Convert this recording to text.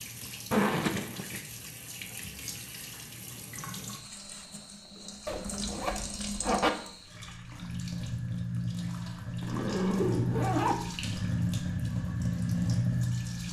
(no speech)